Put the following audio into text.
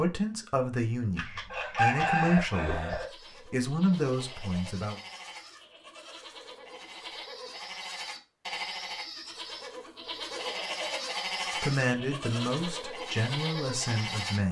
importance of the union in a commercial way is one of those points about commanded the most general assent of men.